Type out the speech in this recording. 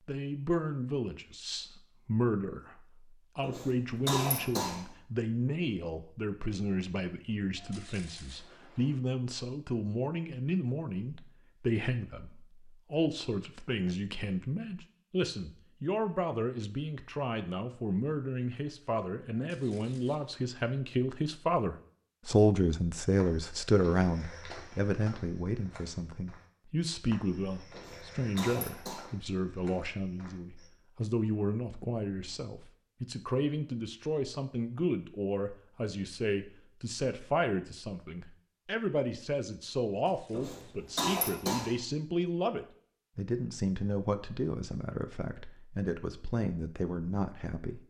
They burn villages, murder, outrage women and children. They nail their prisoners by the ears to the fences, leave them so till morning, and in the morning they hang them. All sorts of things you can't imagine. Listen, your brother is being tried now for murdering his father, and everyone loves his having killed his father. Soldiers and sailors stood around, evidently waiting for something. You speak with a stranger, observed Alosha uneasily, as though you were not quite yourself. It's a craving to destroy something good, or, as you say, to set fire to something. Everybody says it's so awful, but secretly they simply love it. They didn't seem to know what to do, as a matter of fact, and it was plain that they were not happy.